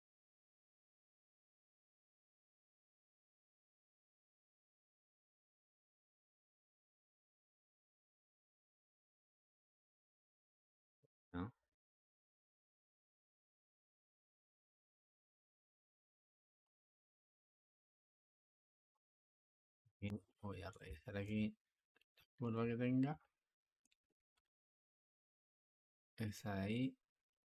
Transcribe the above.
Ja. Y voy a revisar aquí la curva que tenga. Esa de ahí.